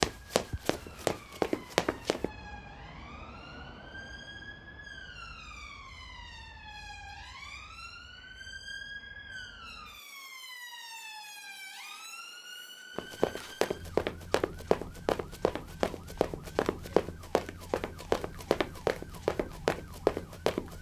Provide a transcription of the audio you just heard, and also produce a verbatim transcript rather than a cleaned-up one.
(no speech)